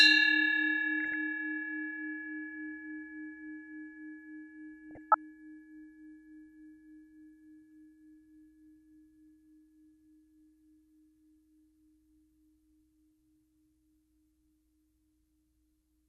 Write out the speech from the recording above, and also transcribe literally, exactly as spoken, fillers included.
(no speech)